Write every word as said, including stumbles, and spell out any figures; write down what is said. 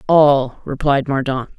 All, replied Mordaunt.